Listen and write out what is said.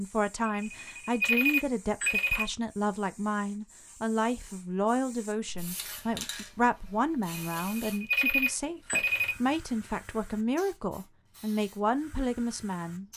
For a time, I dreamed that a depth of passionate love like mine, a life of loyal devotion, might wrap one man round and keep him safe, might in fact work a miracle, and make one polygamous man